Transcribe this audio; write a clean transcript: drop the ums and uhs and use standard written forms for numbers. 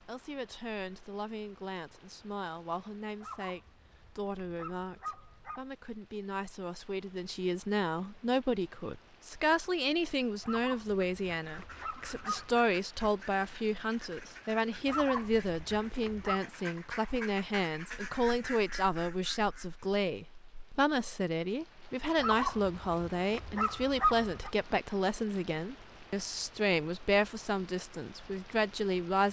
Elsie returned the loving glance and smile, while her namesake daughter remarked, "Mamma couldn't be nicer or sweeter than she is now. Nobody could." Scarcely anything was known of Louisiana, except the stories told by a few hunters. They ran hither and thither, jumping, dancing, clapping their hands, and calling to each other with shouts of glee. "Mamma," said Eddie, "we've had a nice long holiday, and it's really pleasant to get back to lessons again." The stream was bare for some distance, with gradually rising